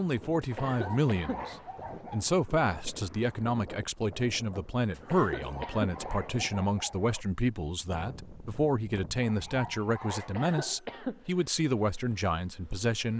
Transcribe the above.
Only 45 millions. And so fast does the economic exploitation of the planet hurry on the planet's partition amongst the Western peoples that, before he could attain the stature requisite to menace, he would see the Western giants in possession